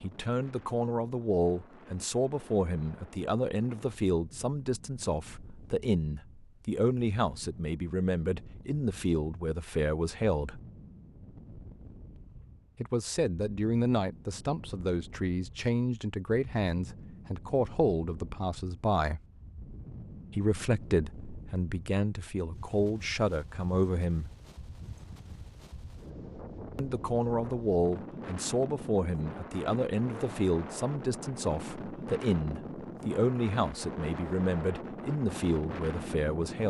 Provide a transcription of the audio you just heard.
He turned the corner of the wall and saw before him, at the other end of the field, some distance off, the inn, the only house, it may be remembered, in the field where the fair was held. It was said that during the night the stumps of those trees changed into great hands and caught hold of the passers-by. He reflected, and began to feel a cold shudder come over him. He turned the corner of the wall and saw before him, at the other end of the field, some distance off, the inn, the only house, it may be remembered, in the field where the fair was held.